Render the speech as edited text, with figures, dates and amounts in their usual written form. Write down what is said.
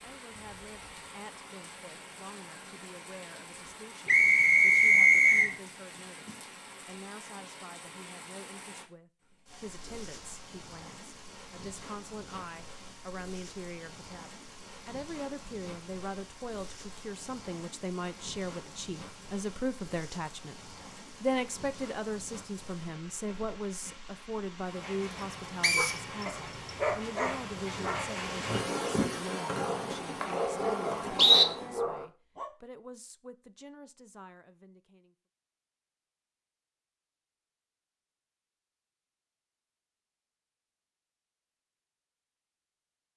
I would have lived at Bigfoot long enough to be aware of its exclusion, which he had repeatedly first noticed, and now satisfied that he had no interest with his attendants, he glanced, a disconsolate eye, around the interior of the cabin. At every other period, they rather toiled to procure something which they might share with the chief, as a proof of their attachment, then expected other assistance from him, save what was afforded by the rude hospitality of his castle, and the general division of but it was with the generous desire of vindicating